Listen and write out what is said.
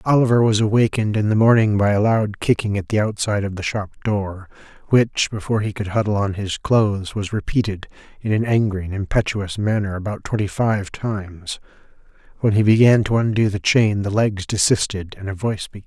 Oliver was awakened in the morning by a loud kicking at the outside of the shop door, which, before he could huddle on his clothes, was repeated in an angry and impetuous manner about 25 times. When he began to undo the chain, the legs desisted, and a voice began.